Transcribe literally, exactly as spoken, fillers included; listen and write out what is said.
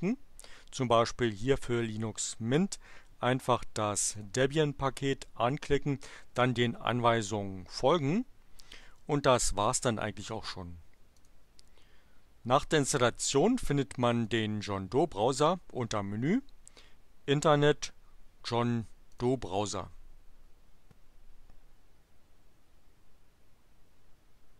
Produkten, zum Beispiel hier für Linux Mint, einfach das Debian-Paket anklicken, dann den Anweisungen folgen und das war's dann eigentlich auch schon. Nach der Installation findet man den John Doe Browser unter Menü, Internet, John Doe Browser.